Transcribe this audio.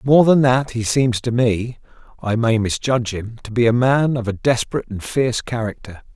More than that, he seems to me, I may misjudge him, to be a man of a desperate and fierce character.